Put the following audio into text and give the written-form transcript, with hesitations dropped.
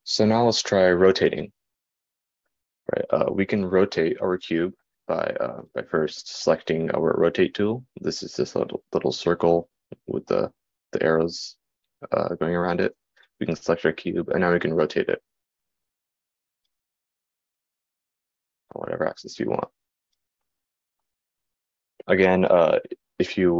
So now let's try rotating. Right, we can rotate our cube by first selecting our rotate tool. This is this little circle with the arrows going around it. We can select our cube, and now we can rotate it on whatever axis you want. Again, if you